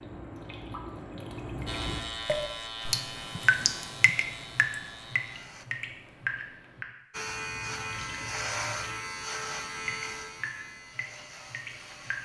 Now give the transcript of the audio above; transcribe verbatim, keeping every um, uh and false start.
(no speech)